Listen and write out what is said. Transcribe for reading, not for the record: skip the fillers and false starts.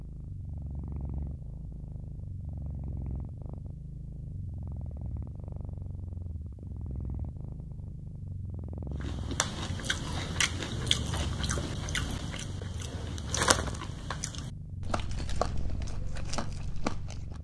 (no speech)